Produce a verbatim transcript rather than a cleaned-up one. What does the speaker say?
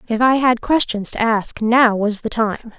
If I had questions to ask, now was the time.